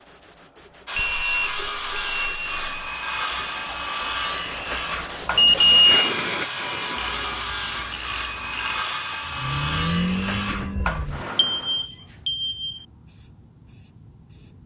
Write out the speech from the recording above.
(no speech)